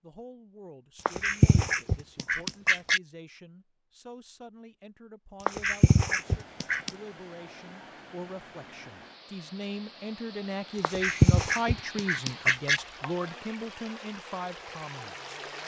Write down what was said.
The whole world stood amazed at this important accusation, so suddenly entered upon without concert, deliberation, or reflection. His name entered an accusation of high treason against Lord Kimbolton and 5 commoners.